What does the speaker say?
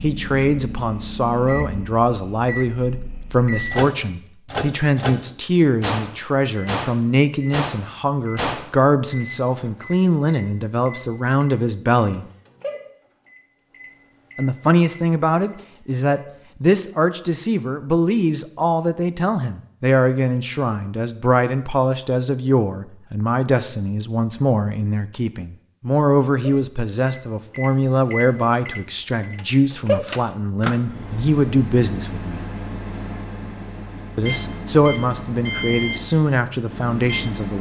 He trades upon sorrow and draws a livelihood from misfortune. He transmutes tears into treasure, and from nakedness and hunger garbs himself in clean linen and develops the round of his belly. And the funniest thing about it is that this arch-deceiver believes all that they tell him. They are again enshrined, as bright and polished as of yore, and my destiny is once more in their keeping. Moreover, he was possessed of a formula whereby to extract juice from a flattened lemon, and he would do business with me. So it must have been created soon after the foundations of the